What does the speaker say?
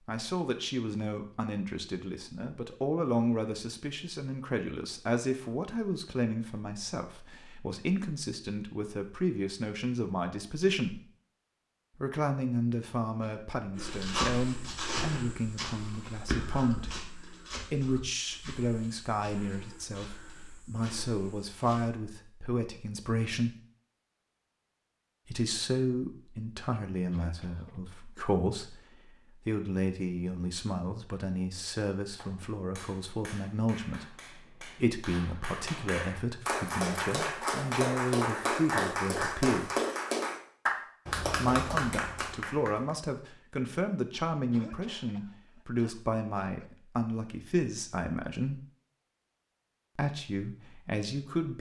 I saw that she was no uninterested listener, but all along rather suspicious and incredulous, as if what I was claiming for myself was inconsistent with her previous notions of my disposition. Reclining under Farmer Puddingstone's elm, and looking upon the glassy pond, in which the glowing sky mirrored itself, my soul was fired with poetic inspiration. It is so entirely a matter of course. The old lady only smiles, but any service from Flora calls forth an acknowledgment. It being a particular effort of good nature, and generally the fruit of great appeal. My conduct to Flora must have confirmed the charming impression produced by my unlucky phiz, I imagine. At you, as you could